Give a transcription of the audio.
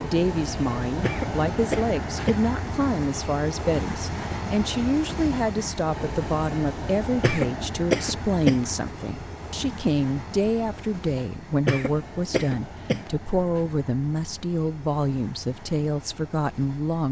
Davy's mind, like his legs, could not climb as far as Betty's, and she usually had to stop at the bottom of every page to explain something. She came day after day when her work was done to pore over the musty old volumes of tales forgotten long